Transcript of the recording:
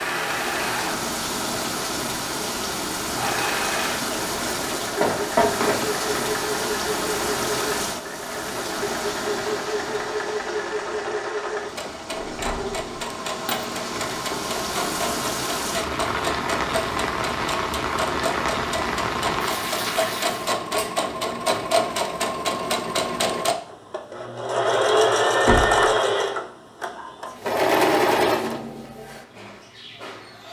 (no speech)